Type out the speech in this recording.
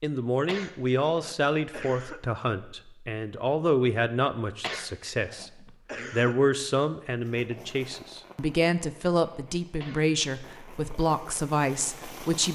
In the morning, we all sallied forth to hunt, and although we had not much success, there were some animated chases. He began to fill up the deep embrasure with blocks of ice, which he